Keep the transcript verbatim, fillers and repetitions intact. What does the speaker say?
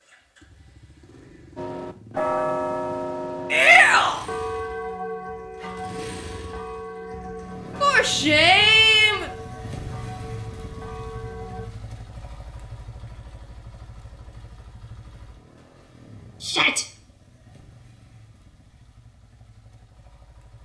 For shame! Shit!